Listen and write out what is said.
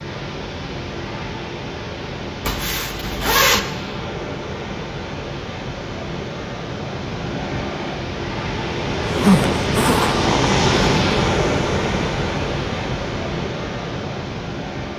(no speech)